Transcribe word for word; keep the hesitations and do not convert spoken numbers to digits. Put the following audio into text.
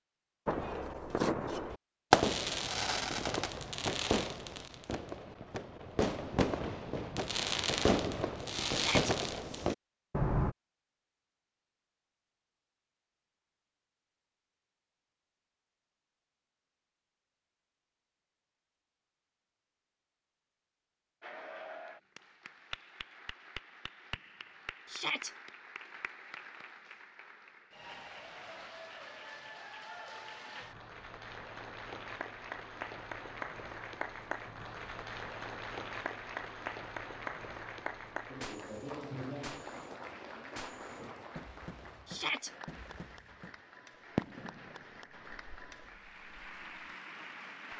Shit! Shit!